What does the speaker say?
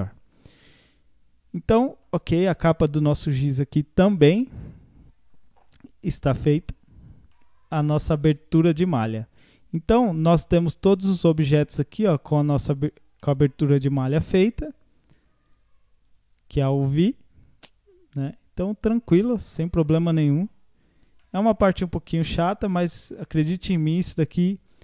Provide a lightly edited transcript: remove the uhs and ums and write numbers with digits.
Então, ok, a capa do nosso giz aqui também está feita. A nossa abertura de malha. Então, nós temos todos os objetos aqui, ó, com a abertura de malha feita, que é a UV, né? Então, tranquilo, sem problema nenhum. É uma parte um pouquinho chata, mas acredite em mim, isso daqui